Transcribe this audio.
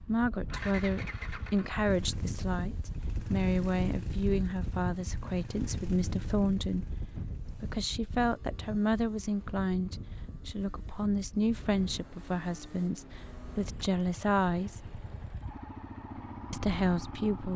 Margaret rather encouraged this light, merry way of viewing her father's acquaintance with Mr. Thornton, because she felt that her mother was inclined to look upon this new friendship of her husband's with jealous eyes. Mr. Hale's pupil